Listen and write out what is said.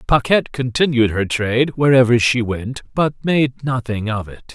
Paquette continued her trade wherever she went, but made nothing of it.